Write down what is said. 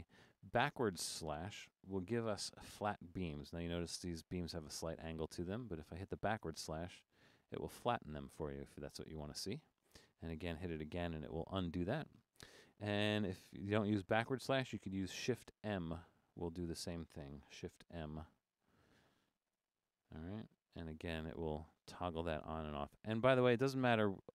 backwards slash will give us flat beams. Now you notice these beams have a slight angle to them, but if I hit the backwards slash, it will flatten them for you if that's what you want to see. And again, hit it again and it will undo that. And if you don't use backward slash, you could use Shift M. We'll do the same thing, Shift M. All right, and again, it will toggle that on and off. And by the way, it doesn't matter